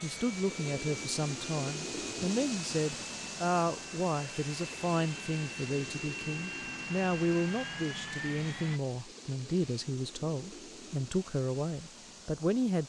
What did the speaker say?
He stood looking at her for some time, and then he said, wife, it is a fine thing for thee to be king. Now we will not wish to be anything more. And did as he was told, and took her away. But when he had